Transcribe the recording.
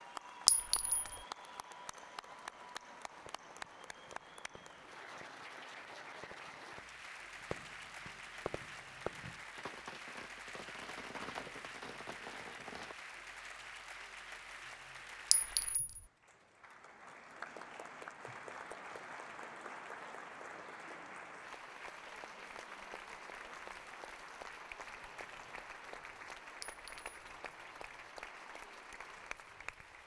(no speech)